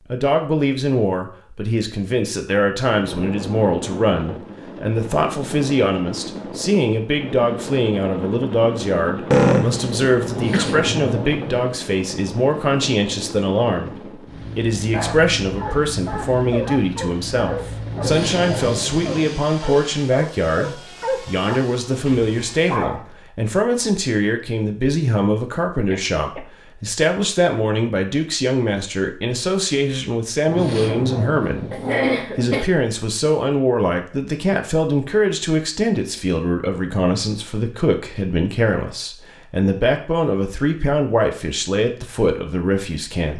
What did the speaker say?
A dog believes in war, but he is convinced that there are times when it is moral to run. And the thoughtful physiognomist, seeing a big dog fleeing out of a little dog's yard, must observe that the expression of the big dog's face is more conscientious than alarmed. It is the expression of a person performing a duty to himself. Sunshine fell sweetly upon porch and backyard. Yonder was the familiar stable, and from its interior came the busy hum of a carpenter's shop, established that morning by Duke's young master in association with Samuel Williams and Herman. His appearance was so unwarlike that the cat felt encouraged to extend its field of reconnaissance, for the cook had been careless, and the backbone of a 3-pound whitefish lay at the foot of the refuse can.